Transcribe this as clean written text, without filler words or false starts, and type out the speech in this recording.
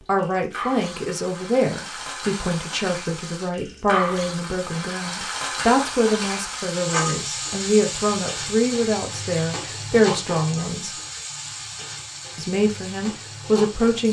Our right flank is over there. He pointed sharply to the right, far away in the broken ground. That's where the Massacre River is, and we have thrown up 3 redoubts there, very strong ones. Made for him was approaching